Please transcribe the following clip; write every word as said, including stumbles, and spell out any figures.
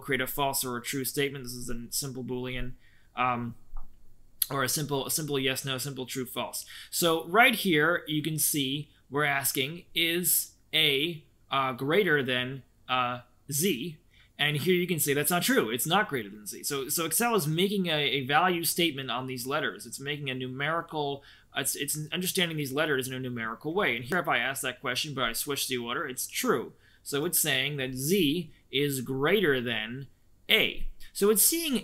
create a false or a true statement. This is a simple Boolean, um, or a simple, a simple yes, no, simple true, false. So right here, you can see we're asking, is A uh, greater than uh, Z? And here you can say that's not true. It's not greater than Z. So, so Excel is making a, a value statement on these letters. It's making a numerical, it's, it's understanding these letters in a numerical way. And here, if I ask that question, but I switch the order, it's true. So it's saying that Z is greater than A. So it's seeing